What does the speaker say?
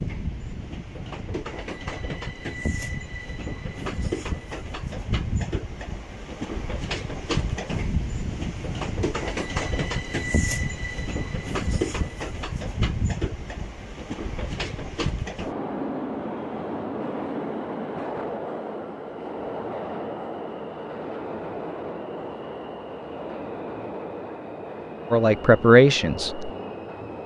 Or like preparations.